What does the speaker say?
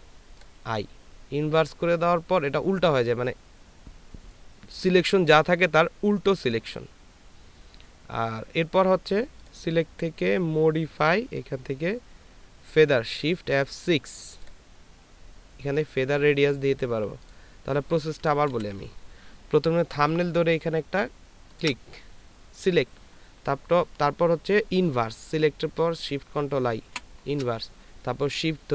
I inverse করে দেওয়ার পর এটা উল্টা হয়ে যায়, মানে সিলেকশন যা থাকে তার উল্টো সিলেকশন। আর এরপর হচ্ছে সিলেক্ট থেকে মডিফাই, এখান থেকে ফেদার শিফট F6, এখানে ফেদার রেডিয়াস দিতে পারবো। তাহলে প্রসেসটা আবার বলি আমি, প্রথমে থাম্বনেল ধরে এখানে একটা ক্লিক সিলেক্ট, তারপর হচ্ছে ইনভার্স, সিলেক্টের পর শিফট কন্ট্রোল আই ইনভার্স, তারপর শিফট